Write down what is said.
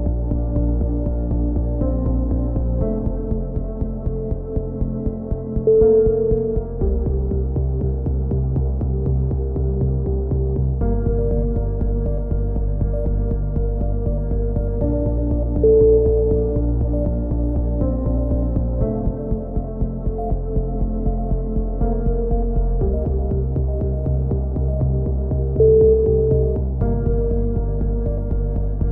(no speech)